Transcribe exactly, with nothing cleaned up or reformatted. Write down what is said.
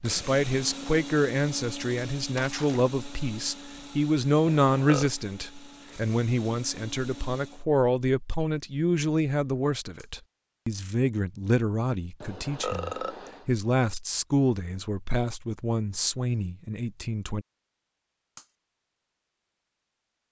Despite his Quaker ancestry and his natural love of peace, he was no non-resistant, and when he once entered upon a quarrel the opponent usually had the worst of it. These vagrant literati could teach him. His last school days were passed with one Swaney in eighteen twenty.